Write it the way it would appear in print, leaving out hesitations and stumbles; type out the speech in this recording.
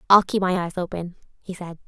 "I'll keep my eyes open," he said.